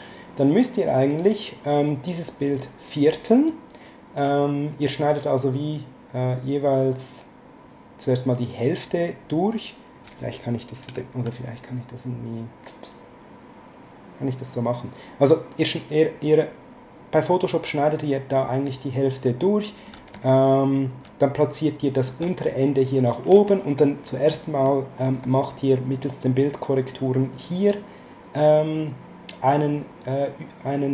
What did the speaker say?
dann müsst ihr eigentlich dieses Bild vierteln. Ihr schneidet also wie jeweils zuerst mal die Hälfte durch. Vielleicht kann ich das irgendwie... Kann ich das so machen? Also bei Photoshop schneidet ihr da eigentlich die Hälfte durch. Dann platziert ihr das untere Ende hier nach oben und dann zuerst mal macht ihr mittels den Bildkorrekturen hier einen